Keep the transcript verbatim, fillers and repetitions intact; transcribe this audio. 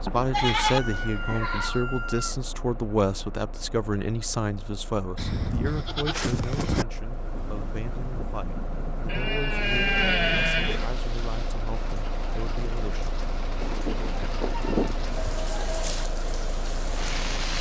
spotted to have said that he had gone a considerable distance toward the west without discovering any signs of his foes. The Iroquois showed no intention of abandoning the fight, and the Delawares knew that unless the tribes would arrive to help them, there would be a militia.